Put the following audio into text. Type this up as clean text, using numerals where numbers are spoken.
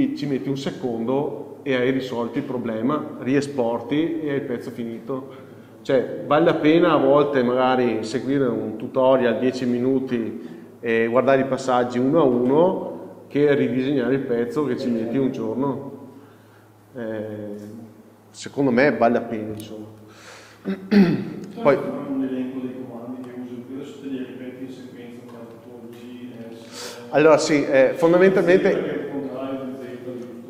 ci metti un secondo e hai risolto il problema, riesporti e hai il pezzo finito. Cioè vale la pena a volte magari seguire un tutorial 10 minuti e guardare i passaggi uno a uno che ridisegnare il pezzo che ci metti un giorno. Secondo me vale la pena, insomma. Poi un elenco dei comandi che uso qui, adesso te li ripeti in sequenza, allora sì, fondamentalmente